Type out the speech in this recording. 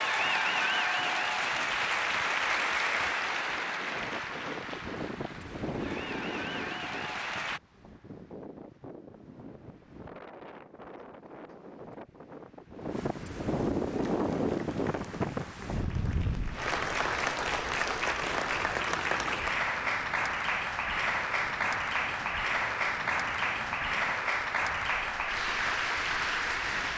(no speech)